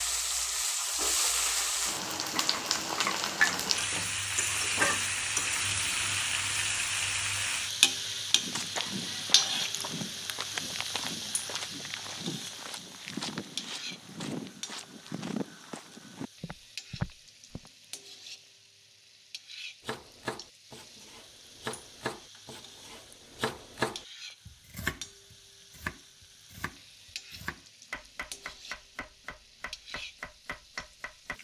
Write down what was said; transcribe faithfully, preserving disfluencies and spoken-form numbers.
(no speech)